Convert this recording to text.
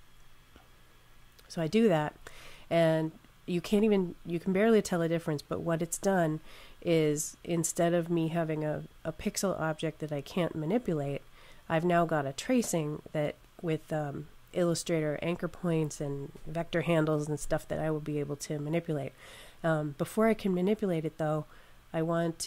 So I do that, and you can barely tell a difference, but what it's done is, instead of me having a pixel object that I can't manipulate, I've now got a tracing that with Illustrator anchor points and vector handles and stuff that I will be able to manipulate. Before I can manipulate it though, I want